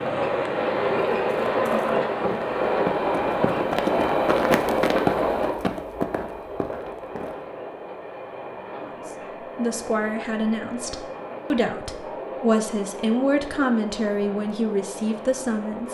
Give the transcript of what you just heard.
The squire had announced. No doubt, was his inward commentary when he received the summons.